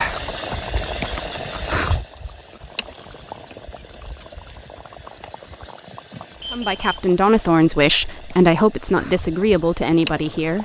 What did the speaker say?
By Captain Donnithorne's wish, and I hope it's not disagreeable to anybody here,